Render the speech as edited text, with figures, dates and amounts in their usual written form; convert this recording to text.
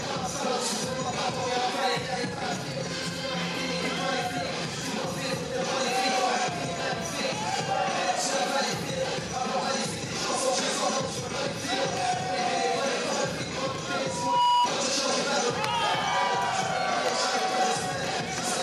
(no speech)